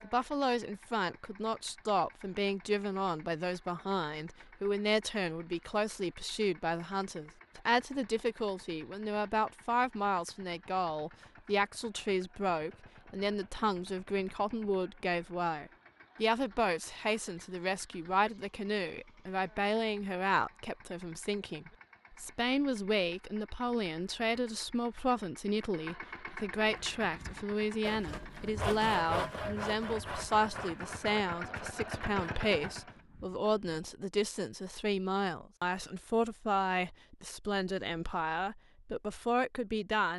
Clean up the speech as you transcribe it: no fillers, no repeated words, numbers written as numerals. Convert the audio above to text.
The buffaloes in front could not stop from being driven on by those behind, who in their turn would be closely pursued by the hunters. To add to the difficulty, when they were about 5 miles from their goal, the axle trees broke, and then the tongues of green cottonwood gave way. The other boats hastened to the rescue right at the canoe, and by bailing her out, kept her from sinking. Spain was weak, and Napoleon traded a small province in Italy with a great tract of Louisiana. It is loud and resembles precisely the sound of a 6-pound piece of ordnance at the distance of 3 miles. And fortify the splendid empire, but before it could be done,